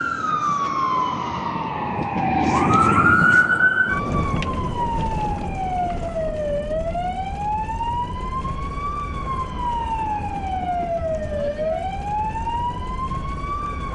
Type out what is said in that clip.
(no speech)